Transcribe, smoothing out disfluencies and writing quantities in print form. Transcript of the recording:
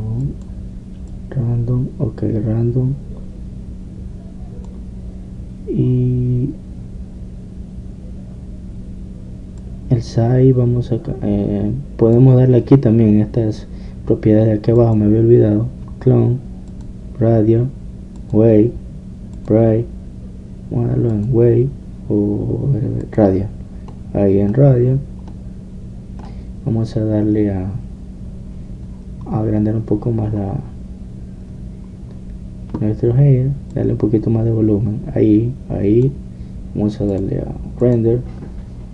Random, ok, random. Y el size vamos a podemos darle aquí también estas propiedades de aquí abajo, me había olvidado. Clone, radio, way, bright, vamos a darlo en way o radio. Ahí en radio vamos a darle a agrandar un poco más nuestro hair, darle un poquito más de volumen. Ahí vamos a darle a render.